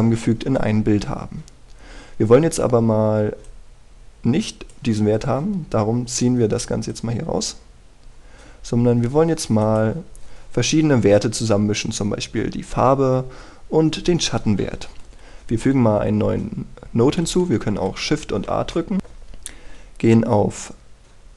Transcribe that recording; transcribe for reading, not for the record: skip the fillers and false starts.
zusammengefügt in ein Bild haben. Wir wollen jetzt aber mal nicht diesen Wert haben, darum ziehen wir das Ganze jetzt mal hier raus, sondern wir wollen jetzt mal verschiedene Werte zusammenmischen, zum Beispiel die Farbe und den Schattenwert. Wir fügen mal einen neuen Node hinzu, wir können auch Shift und A drücken, gehen auf